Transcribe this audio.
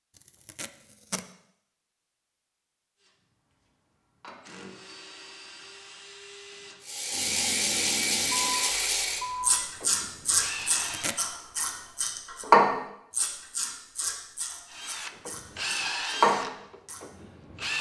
(no speech)